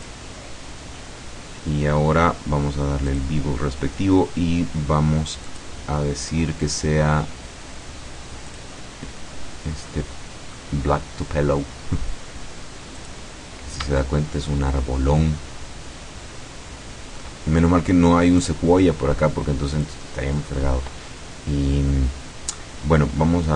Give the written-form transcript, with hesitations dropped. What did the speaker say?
Y ahora vamos a darle el vivo respectivo y vamos a decir que sea Black Tupelo. Si se da cuenta, es un arbolón. Y menos mal que no hay un secuoya por acá, porque entonces estaríamos fregados. Y bueno, vamos